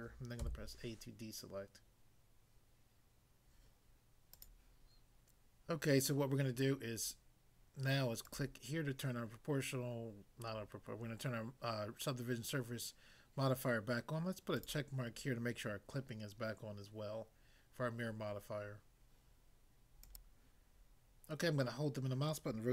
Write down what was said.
I'm then going to press A to deselect. Okay, so what we're going to do is now is click here to turn our proportional, we're going to turn our subdivision surface modifier back on. Let's put a check mark here to make sure our clipping is back on as well for our mirror modifier. Okay, I'm going to hold them in the mouse button.